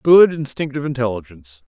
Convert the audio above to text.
Good instinctive intelligence.